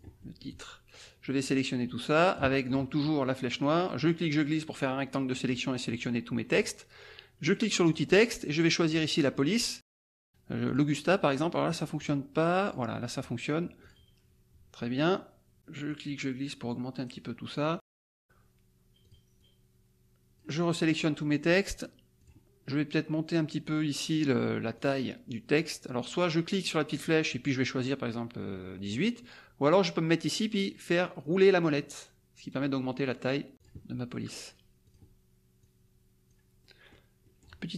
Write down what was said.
le titre. Je vais sélectionner tout ça, avec donc toujours la flèche noire. Je clique, je glisse pour faire un rectangle de sélection et sélectionner tous mes textes. Je clique sur l'outil texte, et je vais choisir ici la police. L'Augusta par exemple, alors là ça fonctionne pas, voilà, là ça fonctionne. Très bien. Je clique, je glisse pour augmenter un petit peu tout ça. Je resélectionne tous mes textes. Je vais peut-être monter un petit peu ici la taille du texte. Alors soit je clique sur la petite flèche et puis je vais choisir par exemple 18, ou alors je peux me mettre ici puis faire rouler la molette, ce qui permet d'augmenter la taille de ma police.